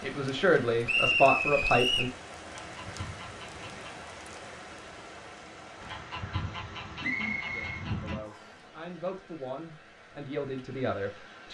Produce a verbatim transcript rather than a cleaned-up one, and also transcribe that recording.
It was assuredly a spot for a pipe. And I invoked the one and yielded to the other.